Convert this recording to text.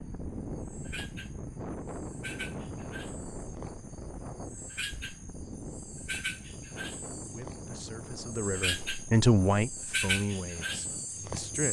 Whip the surface of the river into white, foamy waves. The strip